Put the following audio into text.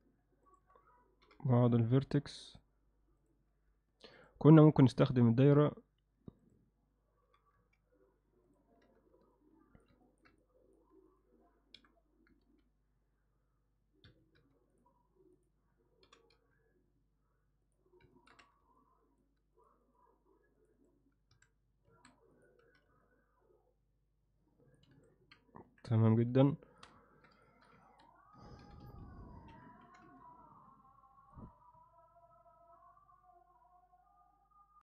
وهذا الفيرتكس. كنا ممكن نستخدم الدايرة تمام جدا.